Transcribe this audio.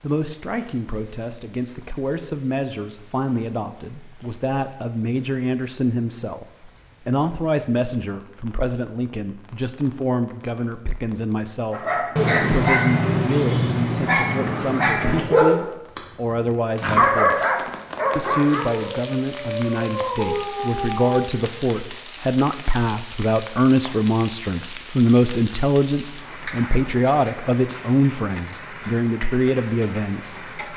The most striking protest against the coercive measures finally adopted was that of Major Anderson himself. An authorized messenger from President Lincoln just informed Governor Pickens and myself provisions would be sent to Fort Sumter peaceably or otherwise by force. Pursued by the government of the United States with regard to the forts had not passed without earnest remonstrance from the most intelligent and patriotic of its own friends during the period of the events